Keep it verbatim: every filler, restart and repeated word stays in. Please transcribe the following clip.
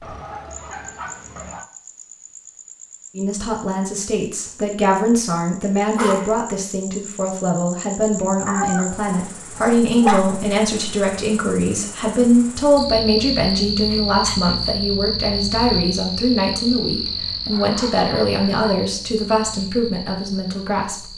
Venus Hotlands states that Gavrin Sarn, the man who had brought this thing to the fourth level, had been born on an inner planet. Guardian Angel, in answer to direct inquiries, had been told by Major Benji during the last month that he worked at his diaries on three nights in the week and went to bed early on the others, to the vast improvement of his mental grasp.